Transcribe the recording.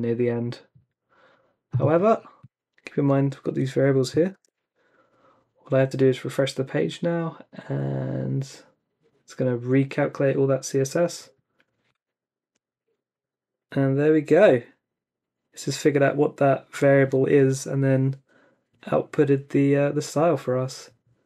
near the end. However, keep in mind we've got these variables here. What I have to do is refresh the page now, and it's going to recalculate all that CSS. And there we go. This has figured out what that variable is and then outputted the style for us.